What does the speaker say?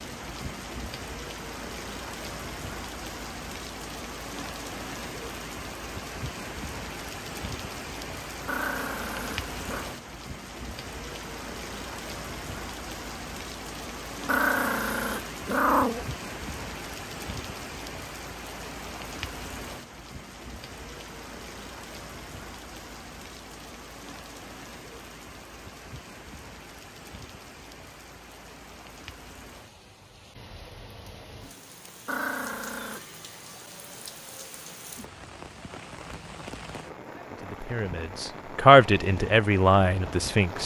Pyramids, carved it into every line of the Sphinx.